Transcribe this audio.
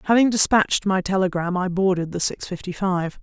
Having dispatched my telegram, I boarded the 6:55.